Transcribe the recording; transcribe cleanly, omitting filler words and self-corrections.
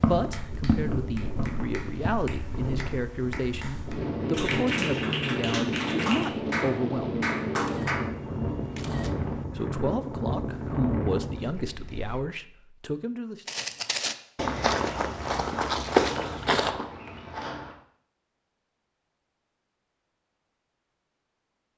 But, compared with the degree of reality in his characterization, the proportion of unreality is not overwhelming. So 12 o'clock, who was the youngest of the hours, took him to the...